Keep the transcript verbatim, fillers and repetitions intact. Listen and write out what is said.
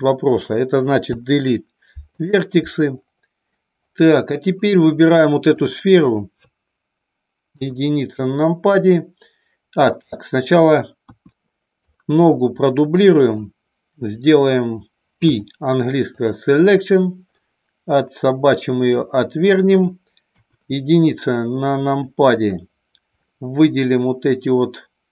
вопроса. Это значит delete вертексы. Так, а теперь выбираем вот эту сферу. Единица на нампаде. А, так, сначала ногу продублируем. Сделаем P, английское selection. Отсобачим ее, отвернем. Единица на нампаде. Выделим вот эти вот